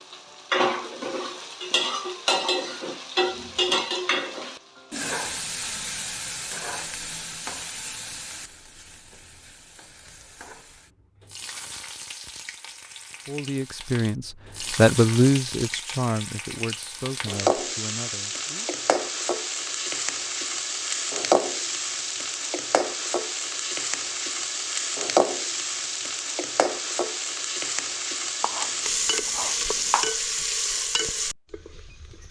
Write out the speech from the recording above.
The experience that would lose its charm if it were spoken of to another.